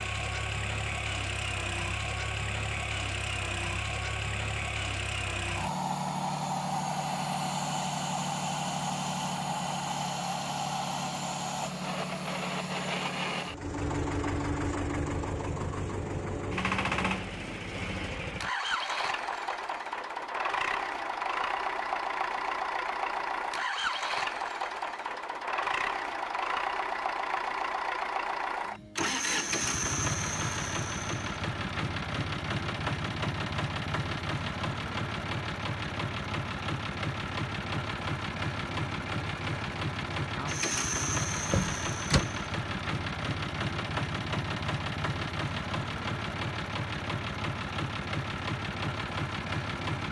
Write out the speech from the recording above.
(no speech)